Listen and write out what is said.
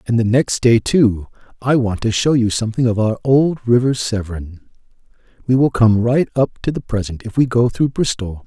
And the next day, too, I want to show you something of our old River Severn. We will come right up to the present if we go through Bristol.